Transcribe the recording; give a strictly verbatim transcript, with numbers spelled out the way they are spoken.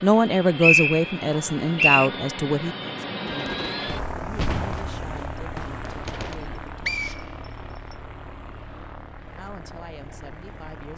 No one ever goes away from Edison in doubt as to what he thinks of the news, and he is never shy differently to appeal to the talk show. Now, until I am seventy-five years